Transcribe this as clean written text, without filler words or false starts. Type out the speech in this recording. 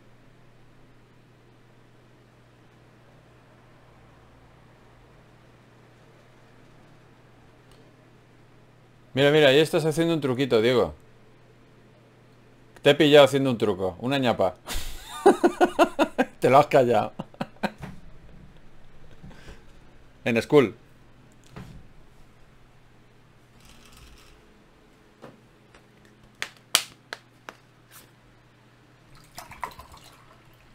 Mira, mira, ahí estás haciendo un truquito, Diego. Te he pillado haciendo un truco, una ñapa. Te lo has callado. En school.